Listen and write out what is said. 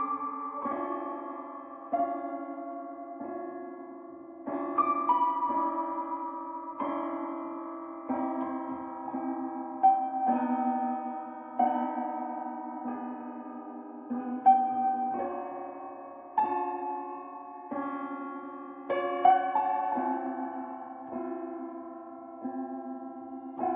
(no speech)